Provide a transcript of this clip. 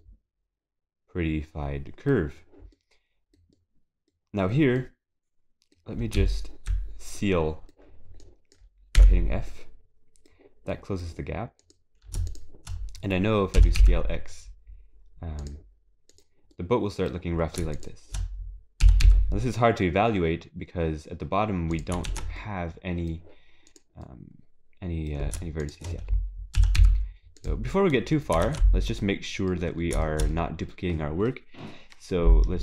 prettified curve. Now here, let me just seal by hitting F. That closes the gap. And I know if I do scale X, the boat will start looking roughly like this. Now this is hard to evaluate because at the bottom we don't have any vertices yet. So before we get too far, let's just make sure that we are not duplicating our work. So let's